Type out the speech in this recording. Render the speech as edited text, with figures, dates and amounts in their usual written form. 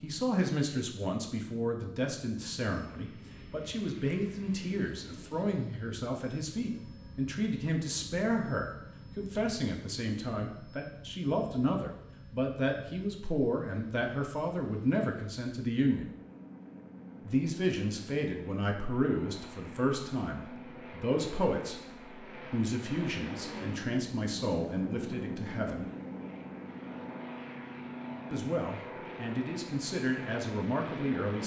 He saw his mistress once before the destined ceremony, but she was bathed in tears, and throwing herself at his feet, entreated him to spare her, confessing at the same time that she loved another, but that he was poor and that her father would never consent to the union. These visions faded when I perused, for the first time, those poets whose effusions entranced my soul and lifted it to heaven as well, and it is considered as a remarkably early